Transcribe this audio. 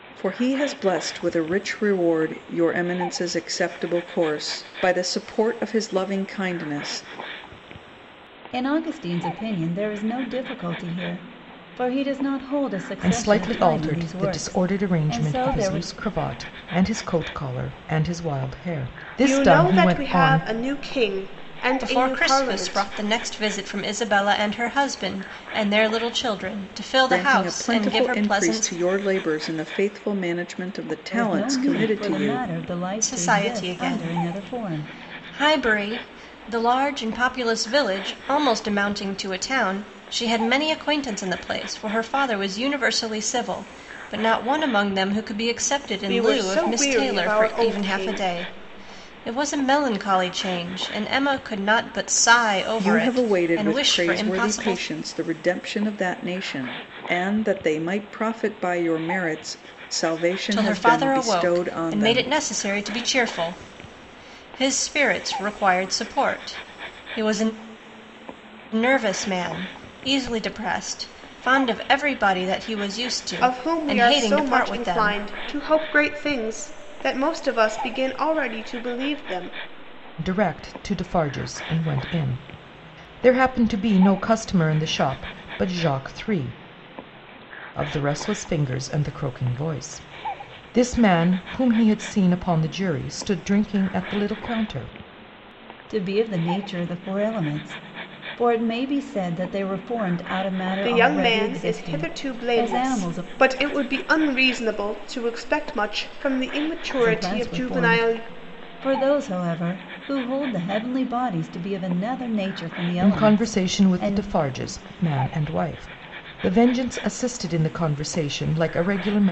For he has blessed with a rich reward your Eminence's acceptable course, by the support of his loving kindness. In Augustine's opinion, there is no difficulty here, for he does not hold a succession and slightly altered the disordered arrangement of his loose cravat, and his coat collar, and his wild hair. This you done, know that we have a new king, and before Christmas brought the next visit from Isabella and her husband, and their little children, to fill the house and give her pleasant to your labors in the faithful management of the talents committed to you. Society again. Highbury, the large and populous village, almost amounting to a town, she had many acquaintance in the place, for her father was universally civil, but not one among them who could be accepted in lieu of Miss Taylor for even half a day. It was a melancholy change, and Emma could not but sigh over it, and wish for impossible. You have awaited with praiseworthy patience the redemption of that nation, and that they might profit by your merits, salvation has been bestowed on them. And made it necessary to be cheerful. His spirits required support. He was a nervous man, easily depressed, fond of everybody that he was used to, of whom we are so much inclined to hope great things, that most of us begin already to believe them. Direct to Defarge's, and went in. There happened to be no customer in the shop but Jacques 3, of the restless fingers and the croaking voice. This man, whom he had seen upon the jury, stood drinking at the little counter. To be of the nature of the 4 elements, for it may be said that they were formed out of matter already existing. The young man is hitherto blameless, but it would be unreasonable to expect much from the immaturity of juvenile. For those, however, who hold the heavenly bodies to be of another nature from the elements. In conversation with the Defarges, man and wife. The Vengeance assisted in the conversation like a regular